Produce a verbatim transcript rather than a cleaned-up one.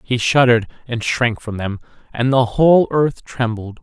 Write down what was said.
He shuddered and shrank from them, and the whole earth trembled.